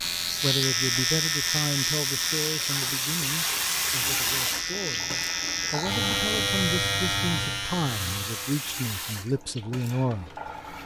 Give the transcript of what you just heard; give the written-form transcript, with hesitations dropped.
whether it would be better to try and tell the story from the beginning as if it were a story, or whether to tell it from this distance of time as it reached me from the lips of Leonora.